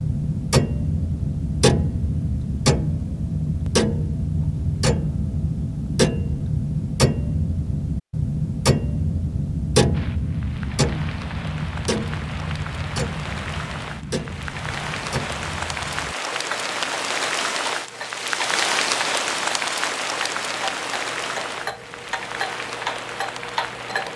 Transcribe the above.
(no speech)